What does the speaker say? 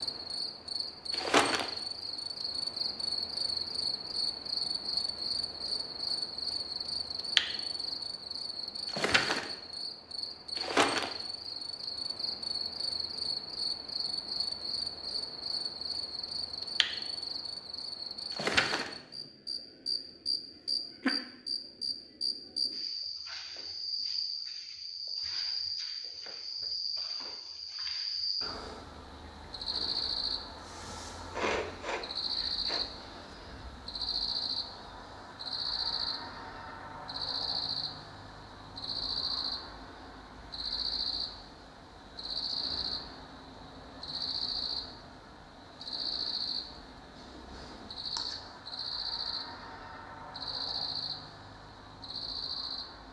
(no speech)